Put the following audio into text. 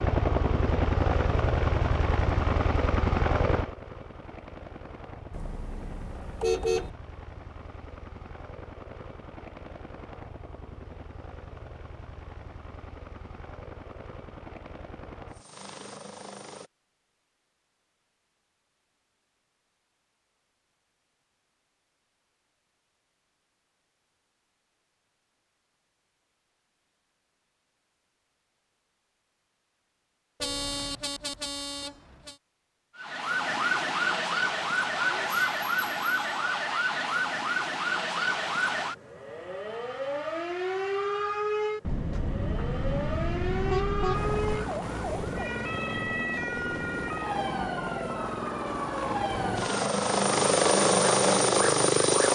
(no speech)